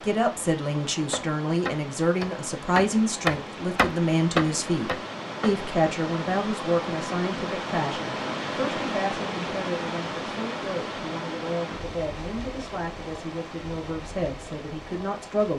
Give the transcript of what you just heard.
"Get up," said Ling Chu sternly, and exerting a surprising strength, lifted the man to his feet. The thief catcher went about his work in a scientific fashion. First he fastened and carried a length of straight rope to one of the rails of the bed, and into the slack as he lifted Milburgh's head, so that he could not struggle